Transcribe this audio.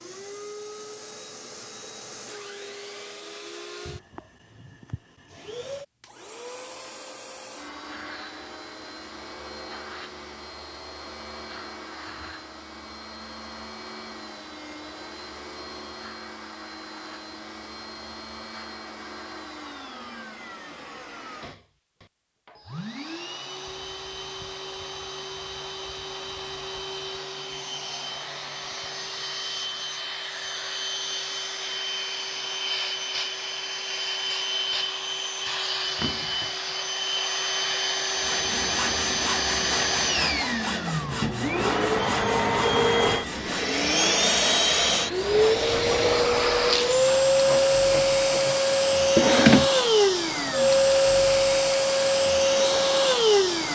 (no speech)